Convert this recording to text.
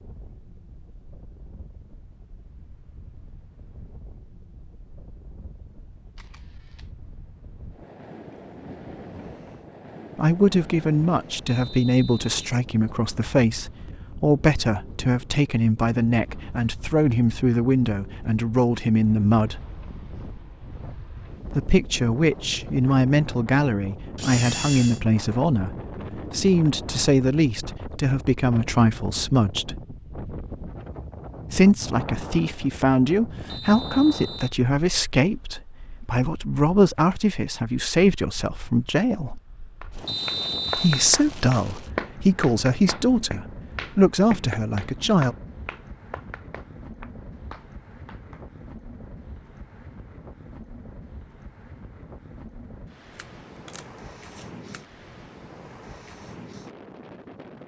I would have given much to have been able to strike him across the face, or better, to have taken him by the neck and thrown him through the window and rolled him in the mud. The picture which, in my mental gallery, I had hung in the place of honour, seemed, to say the least, to have become a trifle smudged. "Since, like a thief, he found you, how comes it that you have escaped? By what robber's artifice have you saved yourself from jail?" He is so dull. He calls her his daughter, looks after her like a child.